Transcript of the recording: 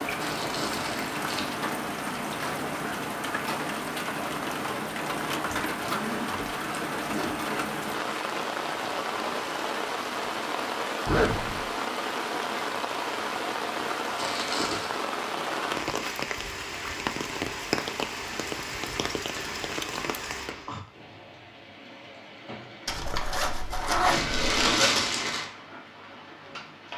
(no speech)